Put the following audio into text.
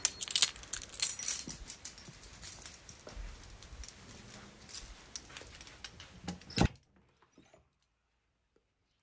(no speech)